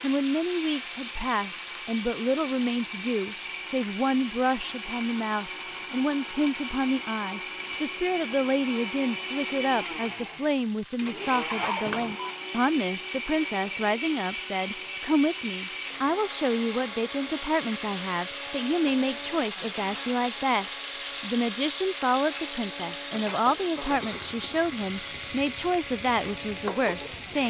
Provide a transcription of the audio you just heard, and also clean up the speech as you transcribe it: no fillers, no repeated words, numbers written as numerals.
And when many weeks had passed, and but little remained to do, save one brush upon the mouth and one tint upon the eye, the spirit of the lady again flickered up as the flame within the socket of the lamp. Upon this the princess, rising up, said, "Come with me. I will show you what vacant apartments I have, that you may make choice of that you like best." The magician followed the princess, and of all the apartments she showed him made choice of that which was the worst, saying.